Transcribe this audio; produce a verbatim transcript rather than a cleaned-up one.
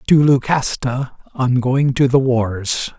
to Lucasta on going to the wars.